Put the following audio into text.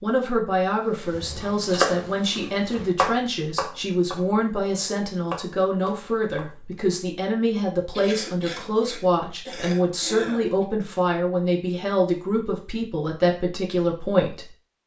One of her biographers tells us that when she entered the trenches she was warned by a sentinel to go no further because the enemy had the place under close watch and would certainly open fire when they beheld a group of people at that particular point.